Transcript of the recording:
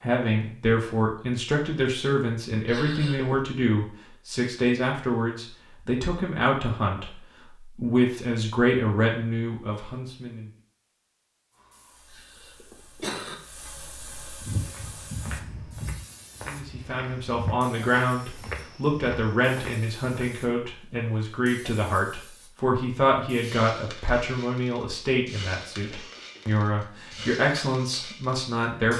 Having, therefore, instructed their servants in everything they were to do, 6 days afterwards, they took him out to hunt, with as great a retinue of huntsmen. As he found himself on the ground, looked at the rent in his hunting coat, and was grieved to the heart, for he thought he had got a patrimonial estate in that suit. Your excellence must not therefore